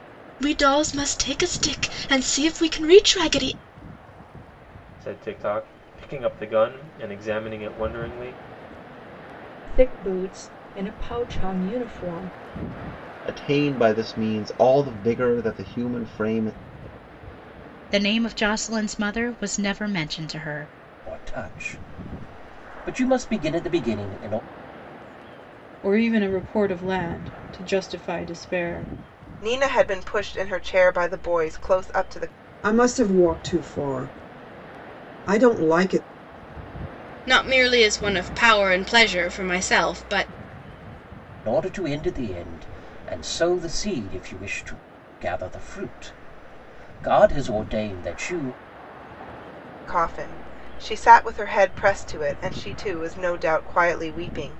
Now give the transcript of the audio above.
We dolls must take a stick and see if we can reach Raggedy," said Tik-Tok, picking up the gun and examining it wonderingly. Thick boots and a pouch hung uniform. Attain by this means all the vigor that the human frame. The name of Jocelyn's mother was never mentioned to her. Or touch. But you must begin at the beginning and or even a report of land to justify despair. Nina had been pushed in her chair by the boys close up to the... I must have walked too far. I don't like it. Not merely as one of power and pleasure for myself, but... in order to end at the end, and sow the seed if you wish to gather the fruit. God has ordained that you... Coffin. She sat with her head pressed to it, and she too was no doubt quietly weeping.